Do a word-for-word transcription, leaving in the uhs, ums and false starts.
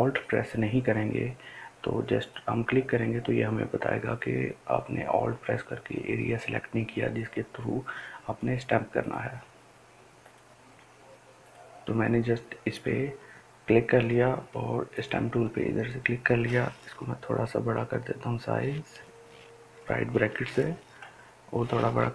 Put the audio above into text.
Alt press नहीं करेंगे तो जस्ट हम क्लिक करेंगे तो ये हमें बताएगा कि आपने ऑल्ट प्रेस करके एरिया सेलेक्ट नहीं किया जिसके थ्रू आपने स्टैम्प करना है। तो मैंने जस्ट इस पर क्लिक कर लिया और स्टैम्प टूल पे इधर से क्लिक कर लिया। इसको मैं थोड़ा सा बड़ा कर देता हूँ साइज राइट ब्रैकेट से, और थोड़ा बड़ा